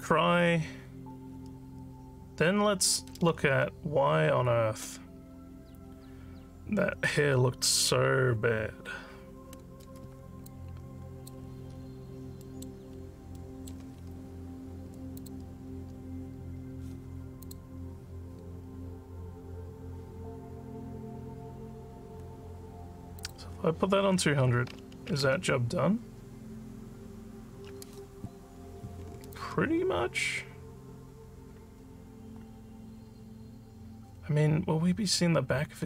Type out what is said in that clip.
Cry. Then let's look at why on earth that hair looked so bad. So if I put that on 200, is that job done? Pretty much. I mean, will we be seeing the back of